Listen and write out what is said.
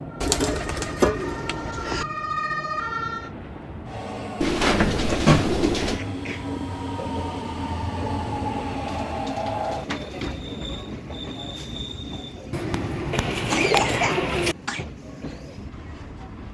(no speech)